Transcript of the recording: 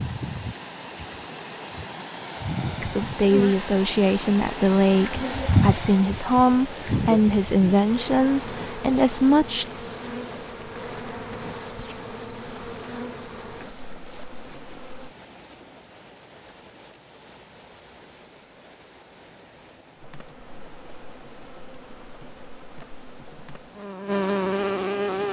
Of daily association at the lake. I've seen his home and his inventions, and as much